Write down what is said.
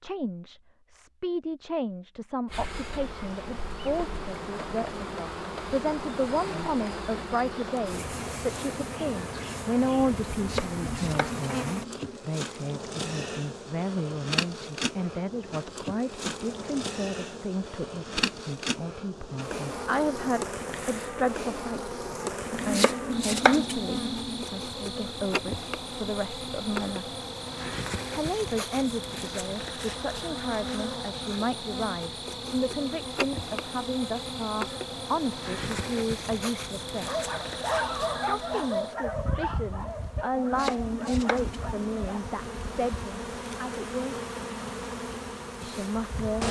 change, speedy change to some occupation that would force her to exert herself, presented the one promise of brighter days that she could change. When all the people returned home, they said it had been very romantic and that it was quite a different sort of thing to a picnic or tea party. I have had a dreadful fight, and I usually try to get over it for the rest of my life. Her labours ended together with such encouragement as she might derive from the conviction of having thus far honestly pursued a useless search. Nothing suspicion are lying in wait for me in that bedroom, as it were. She must